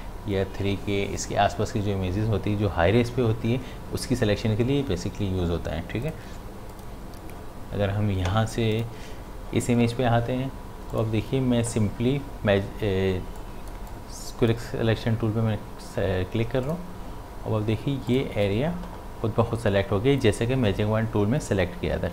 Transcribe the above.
या 3K इसके आसपास की जो इमेजेस होती है जो हाई रेस पे होती है उसकी सिलेक्शन के लिए बेसिकली यूज़ होता है। ठीक है, अगर हम यहाँ से इस इमेज पे आते हैं तो अब देखिए मैं सिंपली क्विक सिलेक्शन टूल पे मैं क्लिक कर रहा हूँ और अब देखिए ये एरिया खुद ब खुद सेलेक्ट हो गया जैसे कि मैजिक वॉन्ड टूल में सेलेक्ट किया था।